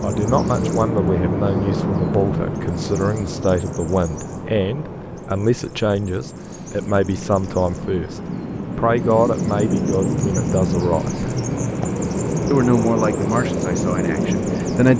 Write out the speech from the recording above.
I do not much wonder we have no news from the Baltic, considering the state of the wind, and, unless it changes, it may be some time first. Pray God it may be good when it does arrive. They were no more like the Martians I saw in action than a